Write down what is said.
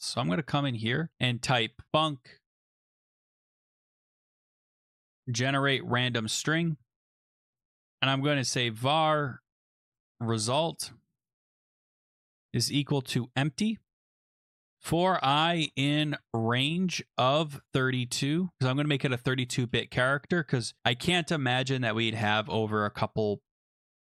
So I'm going to come in here and type func generate random string. And I'm going to say var result is equal to empty for I in range of 32, because I'm going to make it a 32-bit character, because I can't imagine that we'd have over a couple